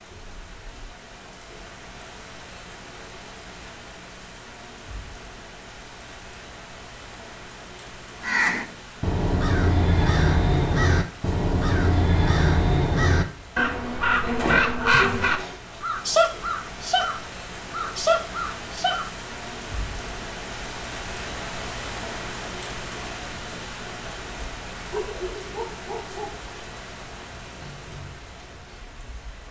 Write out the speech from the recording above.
(no speech)